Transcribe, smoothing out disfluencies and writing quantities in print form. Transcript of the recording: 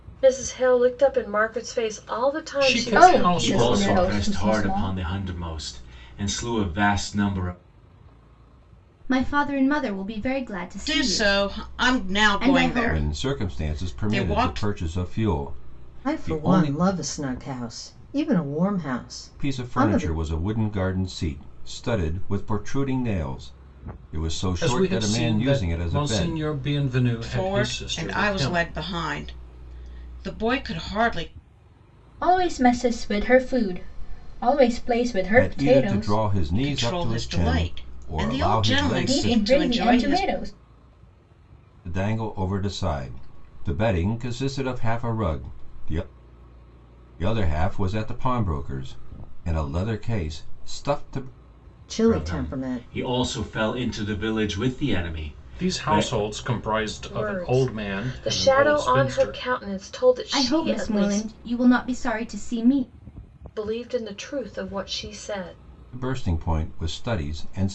Mrs. Hale looked up in Margaret's face all the time she was... She also pressed hard upon the hindermost, and slew a vast number of... My father and mother will be very glad to see you. Do so. I'm now going there. When circumstances permitted the purchase of fuel. I, for one, love a snug house, even a warm house. Piece of furniture was a wooden garden seat, studded with protruding nails. It was so short that a man using it as a bed. Monsignor Bienvenu had his sister and I was led behind. The boy could hardly... Always messes with her food. Always plays with her potatoes. Either to draw his knees up to his chin, or and allow his legs to enjoy tomatoes. To dangle over the side. The bedding consisted of half a rug. The other half was at the pawnbroker's, and a leather case stuffed to... Chilly temperament. He also fell into the village with the enemy. These households comprised of an old man and shadow on her countenance told that she, I hope, Miss Moreland, you will not be sorry to see me. Believed in the truth of what she said. The bursting point was studies and